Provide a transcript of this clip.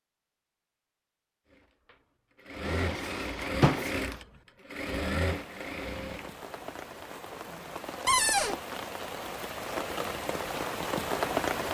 (no speech)